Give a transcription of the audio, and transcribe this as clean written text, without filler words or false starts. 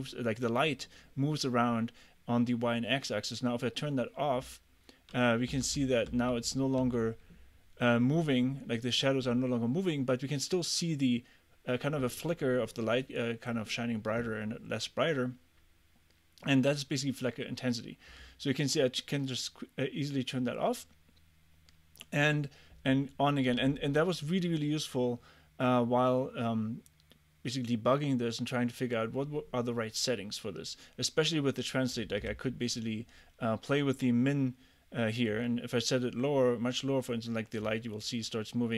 like the light moves around on the Y and X axis. Now if I turn that off, we can see that now it's no longer moving, like the shadows are no longer moving, but we can still see the kind of a flicker of the light kind of shining brighter and less brighter, and that's basically flicker intensity. So you can see I can just easily turn that off and on again, and that was really useful while basically debugging this and trying to figure out what are the right settings for this, especially with the translate. Like I could basically play with the min here, and if I set it lower, much lower, for instance, like the light you will see starts moving